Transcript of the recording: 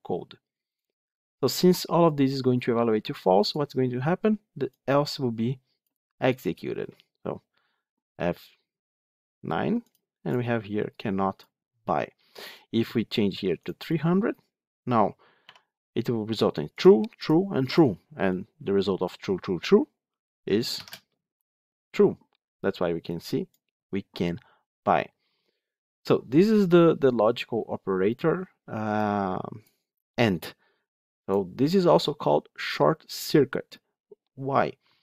code. So since all of this is going to evaluate to false, what's going to happen? The else will be executed. So F9, and we have here cannot buy. If we change here to 300, now it will result in true, true, and true. And the result of true, true, true is true. That's why we can see we can buy. So this is the logical operator AND. So this is also called short circuit. Why?